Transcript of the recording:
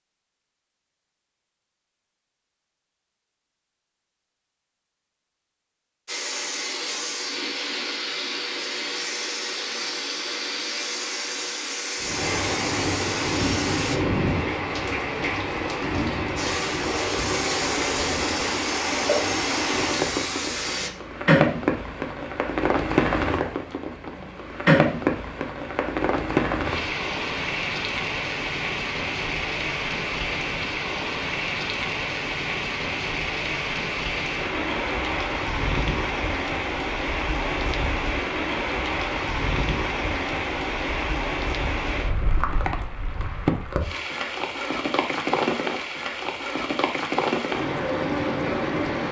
(no speech)